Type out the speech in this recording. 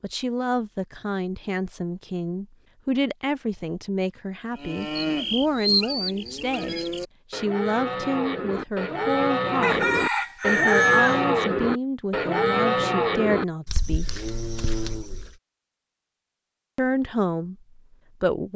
but she loved the kind, handsome king, who did everything to make her happy, more and more each day. She loved him with her whole heart, and her eyes beamed with a love she dared not speak. Turned home, but